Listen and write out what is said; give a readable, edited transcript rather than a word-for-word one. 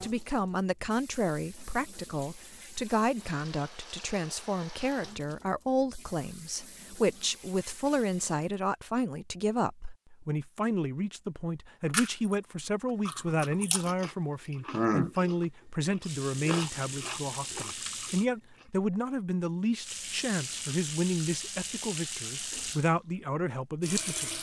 to become, on the contrary, practical, to guide conduct, to transform character, are old claims, which, with fuller insight, it ought finally to give up. When he finally reached the point at which he went for several weeks without any desire for morphine, and finally presented the remaining tablets to a hospital. And yet, there would not have been the least chance of his winning this ethical victory without the outer help of the hypnotist.